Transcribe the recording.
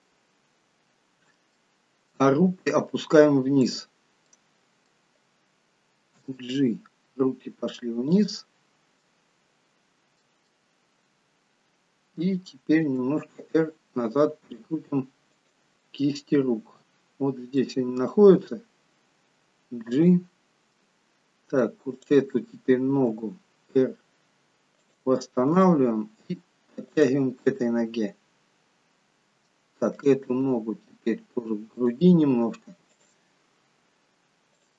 А руки опускаем вниз. G. Руки пошли вниз. И теперь немножко R назад прикрутим кисти рук. Вот здесь они находятся. G. Так, вот эту теперь ногу R восстанавливаем и подтягиваем к этой ноге. Так, эту ногу теперь тоже к груди немножко.